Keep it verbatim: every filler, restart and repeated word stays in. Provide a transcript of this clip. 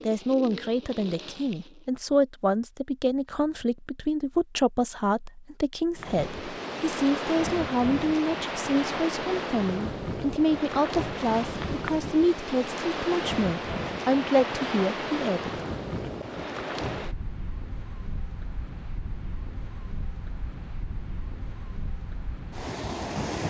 there is no one greater than the king." And so at once there began a conflict between the woodchopper's heart and the king's head. "He sees there is no harm in doing magic things for his own family, and he made me out of glass because the meat cats drink too much milk. I am glad to hear," he added.